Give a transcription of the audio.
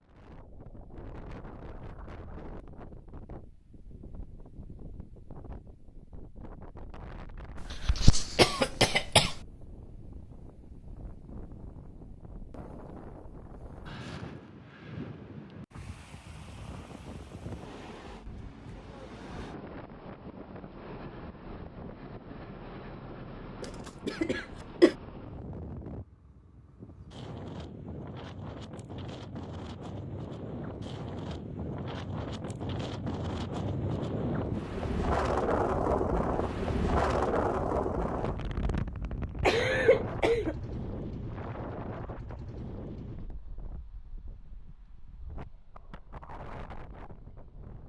(no speech)